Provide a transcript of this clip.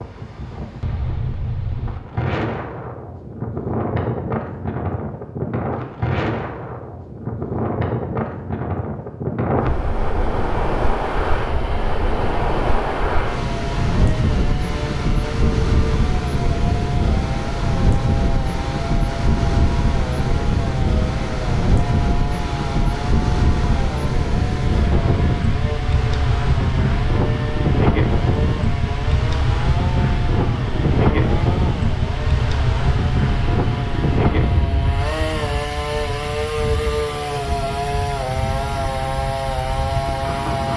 (no speech)